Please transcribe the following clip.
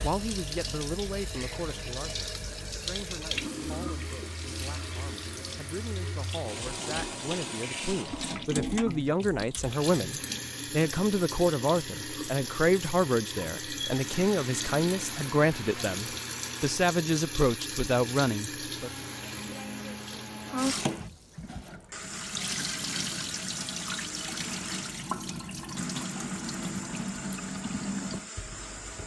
While he was yet but a little way from the court of Stellartes, a stranger knight, tall and big, in black armor, had ridden into the hall where sat Guinevere the queen, with a few of the younger knights and her women. They had come to the court of Arthur, and had craved harborage there, and the king of his kindness had granted it them. The savages approached without running, but...